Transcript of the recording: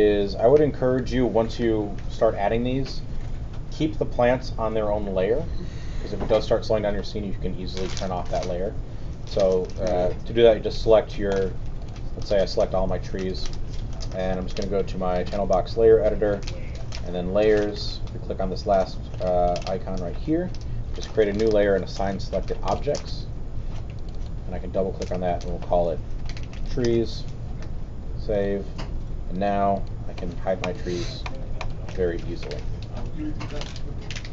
is I would encourage you, once you start adding these, keep the plants on their own layer, because if it does start slowing down your scene, you can easily turn off that layer. So to do that, you just select your, let's say I select all my trees, and I'm just going to go to my channel box layer editor, and then layers. If you click on this last icon right here, just create a new layer and assign selected objects. And I can double click on that and we'll call it trees, save, and now I can hide my trees very easily.